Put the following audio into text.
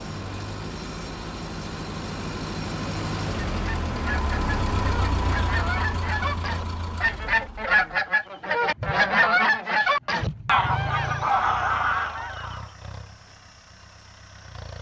(no speech)